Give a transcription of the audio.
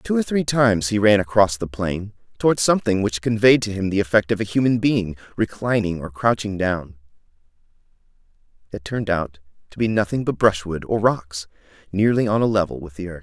2 or 3 times he ran across the plain, towards something which conveyed to him the effect of a human being reclining or crouching down. It turned out to be nothing but brushwood or rocks, nearly on a level with the earth.